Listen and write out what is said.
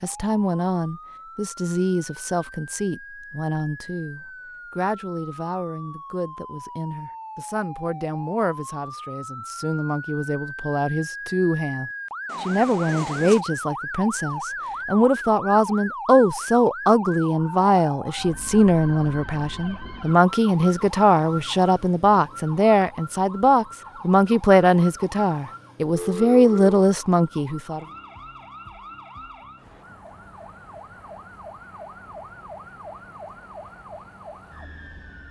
As time went on, this disease of self-conceit went on too, gradually devouring the good that was in her. The sun poured down more of his hottest rays, and soon the monkey was able to pull out his 2 hands. She never went into rages like the princess, and would have thought Rosamond so ugly and vile if she had seen her in one of her passions. The monkey and his guitar were shut up in the box, and there, inside the box, the monkey played on his guitar. It was the very littlest monkey who thought of